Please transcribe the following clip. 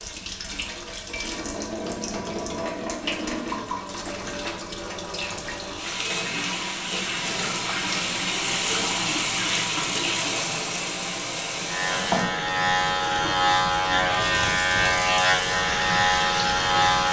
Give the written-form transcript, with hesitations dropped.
(no speech)